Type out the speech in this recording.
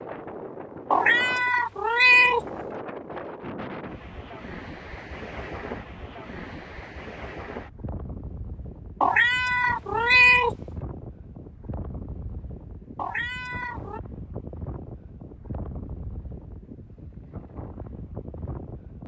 (no speech)